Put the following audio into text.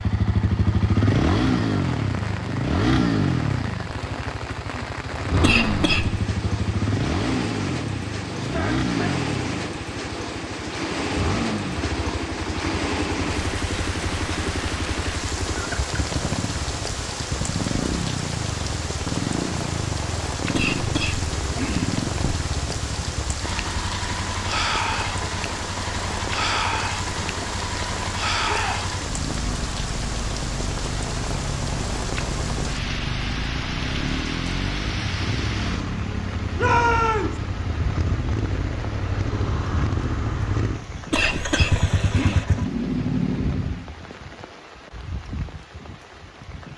(no speech)